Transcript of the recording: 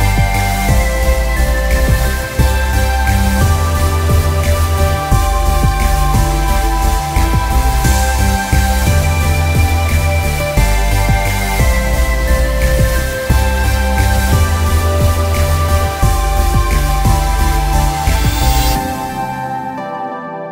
(no speech)